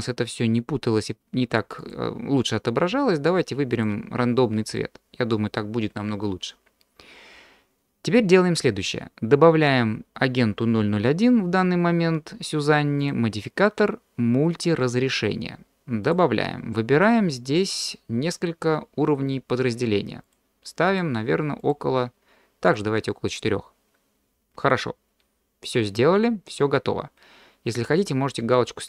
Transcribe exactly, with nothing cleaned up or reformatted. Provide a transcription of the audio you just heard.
это все не путалось и не так лучше отображалось, давайте выберем рандомный цвет. Я думаю, так будет намного лучше. Теперь делаем следующее. Добавляем агенту ноль ноль один в данный момент Сюзанне модификатор мультиразрешения. Добавляем. Выбираем здесь несколько уровней подразделения. Ставим, наверное, около... Также давайте около четырёх. Хорошо. Все сделали, все готово. Если хотите, можете галочку